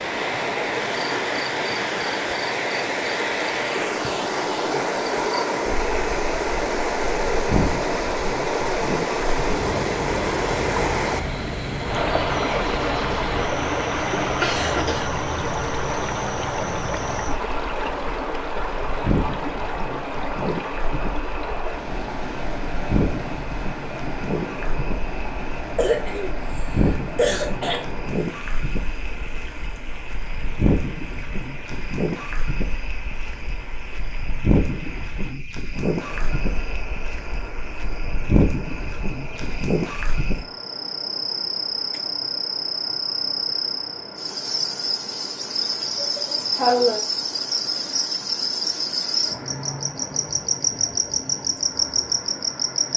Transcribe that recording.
Paula.